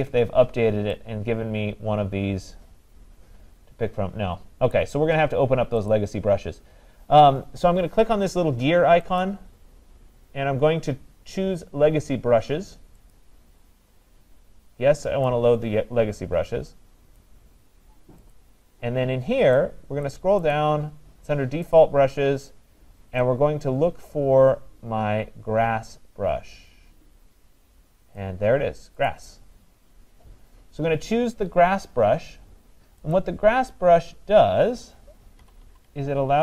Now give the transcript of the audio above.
if they've updated it and given me one of these to pick from. No. Okay, so we're going to have to open up those legacy brushes. So I'm going to click on this little gear icon, and I'm going to choose legacy brushes. Yes, I want to load the legacy brushes. And then in here, we're going to scroll down. It's under default brushes, and we're going to look for my grass brush. And there it is, grass. So I'm going to choose the grass brush. And what the grass brush does is it allows